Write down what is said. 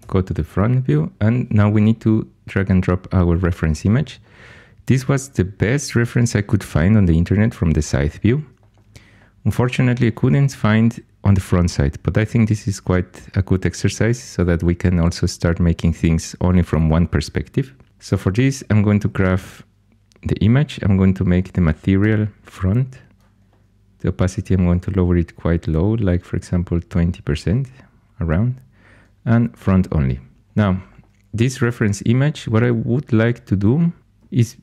go to the front view, and now we need to drag and drop our reference image. This was the best reference I could find on the internet from the side view. Unfortunately, I couldn't find on the front side, but I think this is quite a good exercise so that we can also start making things only from one perspective. So for this, I'm going to grab the image. I'm going to make the material front. The opacity, I'm going to lower it quite low, like for example 20% around, and front only. Now, this reference image, what I would like to do is